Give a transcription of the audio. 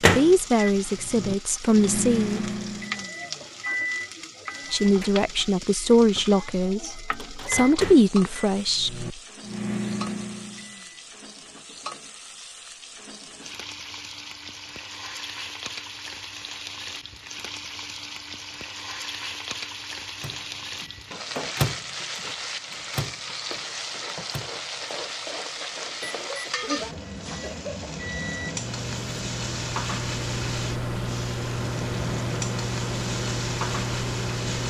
These various exhibits from the scene in the direction of the storage lockers, some to be eaten fresh.